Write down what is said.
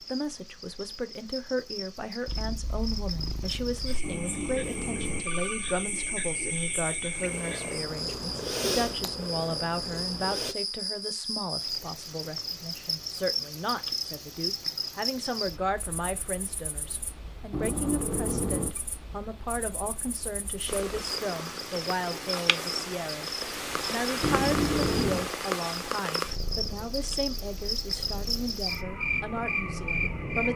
The message was whispered into her ear by her aunt's own woman, as she was listening with great attention to Lady Drummond's troubles in regard to her nursery arrangements. The Duchess knew all about her, and vouchsafed to her the smallest possible recognition. "Certainly not," said the Duke, "having some regard for my friend's dinners." And breaking a precedent on the part of all concerned to show this film, The Wild Tale of the Sierras, and I retired from the field a long time. But now this same Eggers is starting in Denver an art museum. From its